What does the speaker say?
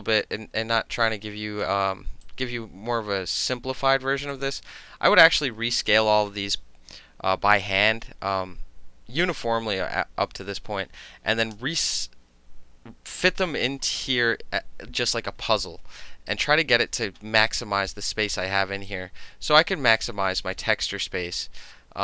bit and not trying to give you more of a simplified version of this, I would actually rescale all of these by hand uniformly up to this point, and then fit them into here just like a puzzle, and try to get it to maximize the space I have in here, so I can maximize my texture space